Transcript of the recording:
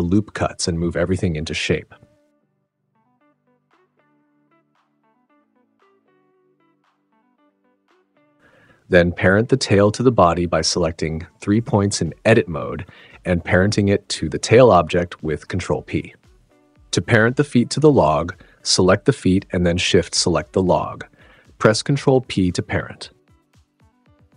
loop cuts and move everything into shape. Then parent the tail to the body by selecting 3 points in edit mode and parenting it to the tail object with Control P. To parent the feet to the log, select the feet and then Shift select the log. Press Control P to parent.